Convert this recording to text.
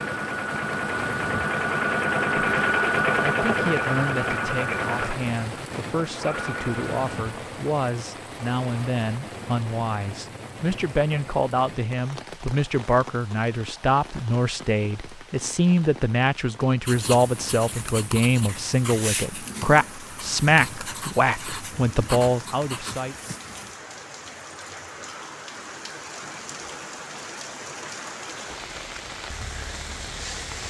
I think he had learned that to take offhand the first substitute who offered was, now and then, unwise. Mr. Benyon called out to him, but Mr. Barker neither stopped nor stayed. It seemed that the match was going to resolve itself into a game of single wicket. Crack, smack, whack went the balls out of sight.